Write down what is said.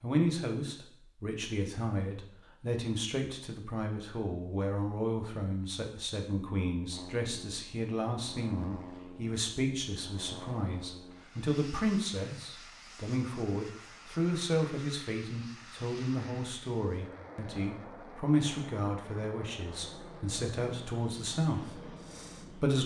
And when his host, richly attired, led him straight to the private hall where on royal thrones sat the 7 queens, dressed as he had last seen them, he was speechless with surprise, until the princess, coming forward, threw herself at his feet and told him the whole story, and he promised regard for their wishes and set out towards the south. But as